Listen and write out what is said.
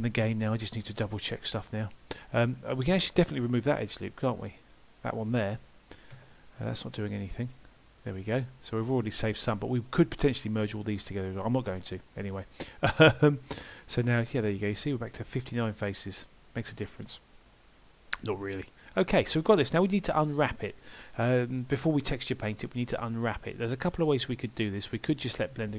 the game now. I just need to double check stuff now. We can actually definitely remove that edge loop, can't we? That one there. That's not doing anything. There we go. So we've already saved some, but we could potentially merge all these together. I'm not going to, anyway. So now, yeah, there you go. You see, we're back to 59 faces. Makes a difference. Not really. Okay, so we've got this. Now we need to unwrap it. Before we texture paint it, we need to unwrap it. There's a couple of ways we could do this. We could just let Blender